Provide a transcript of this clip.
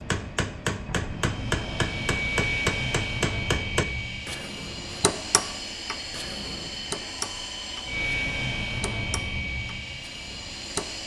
(no speech)